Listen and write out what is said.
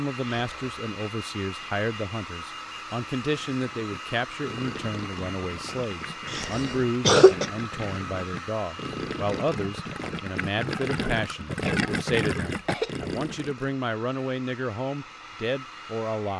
Some of the masters and overseers hired the hunters on condition that they would capture and return the runaway slaves, unbruised and untorn by their dogs, while others, in a mad fit of passion, would say to them, "I want you to bring my runaway nigger home, dead or alive."